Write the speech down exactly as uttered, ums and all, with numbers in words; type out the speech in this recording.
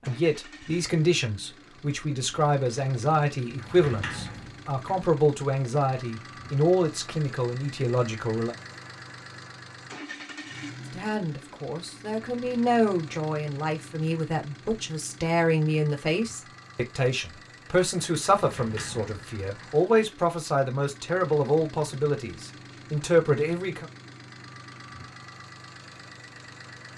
And yet, these conditions, which we describe as anxiety equivalents, are comparable to anxiety in all its clinical and etiological relations. And, of course, there can be no joy in life for me with that butcher staring me in the face. Dictation. Persons who suffer from this sort of fear always prophesy the most terrible of all possibilities, interpret every...